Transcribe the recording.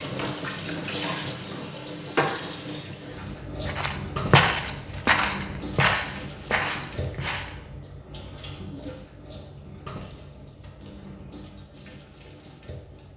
(no speech)